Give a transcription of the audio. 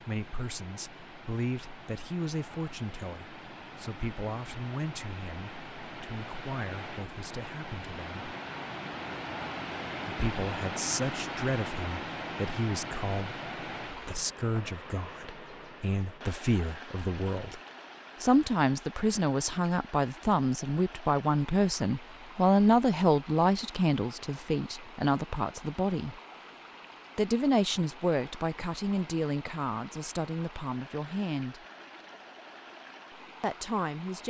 Many persons believed that he was a fortune teller, so people often went to him to inquire what was to happen to them. The people had such dread of him that he was called the Scourge of God and the Fear of the World. Sometimes the prisoner was hung up by the thumbs and whipped by one person, while another held lighted candles to the feet and other parts of the body. The divination is worked by cutting and dealing cards or studying the palm of your hand. At that time, his